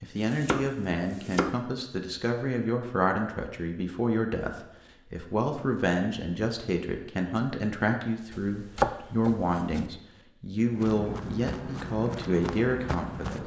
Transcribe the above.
If the energy of man can encompass the discovery of your fraud and treachery before your death, if wealth, revenge, and just hatred can hunt and track you through your windings, you will yet be called to a dear account for this.